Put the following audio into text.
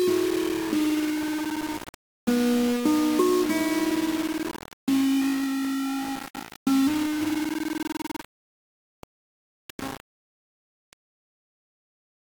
(no speech)